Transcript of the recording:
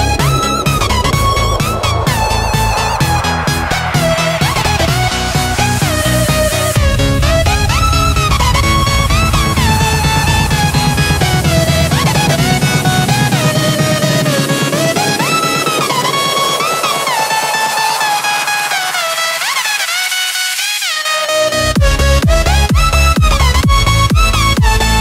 (no speech)